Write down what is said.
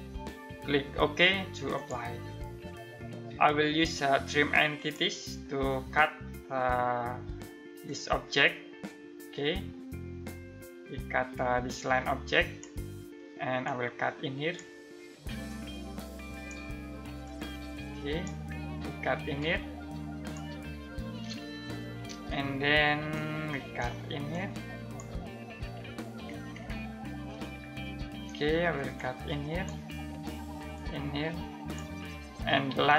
Click OK to apply. I will use trim entities to cut this object. Okay, we cut this line object, and I will cut in here. Okay, we cut in here, and then we cut in here. Okay, I will cut in here, and